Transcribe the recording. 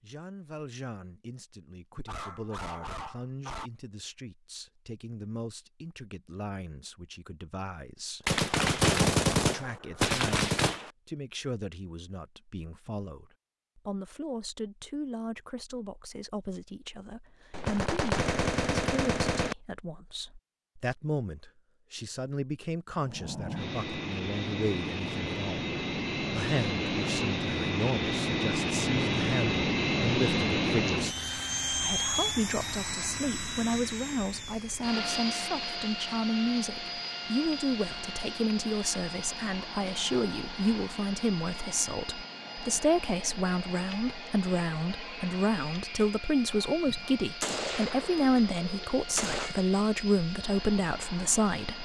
Jean Valjean instantly quitted the boulevard and plunged into the streets, taking the most intricate lines which he could devise, track at times, to make sure that he was not being followed. On the floor stood 2 large crystal boxes opposite each other, and these his curiosity at once. That moment, she suddenly became conscious that her bucket no longer weighed anything at all. A hand, which seemed to her enormous, just seized the handle and lifted it vigorously. I had hardly dropped off to sleep when I was roused by the sound of some soft and charming music. You will do well to take him into your service, and I assure you, you will find him worth his salt. The staircase wound round and round and round till the prince was almost giddy, and every now and then he caught sight of a large room that opened out from the side.